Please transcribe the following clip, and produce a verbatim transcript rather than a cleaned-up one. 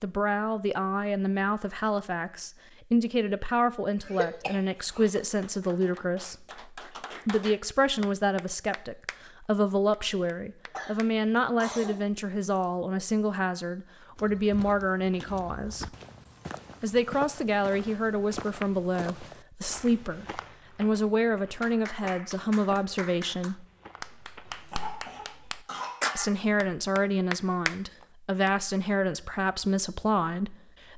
The brow, the eye, and the mouth of Halifax indicated a powerful intellect and an exquisite sense of the ludicrous. But the expression was that of a sceptic, of a voluptuary, of a man not likely to venture his all on a single hazard, or to be a martyr in any cause. As they crossed the gallery he heard a whisper from below, "A sleeper," and was aware of a turning of heads, a hum of observation. A vast inheritance already in his mind, a vast inheritance perhaps misapplied.